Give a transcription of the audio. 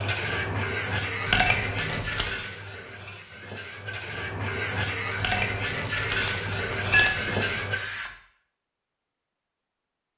(no speech)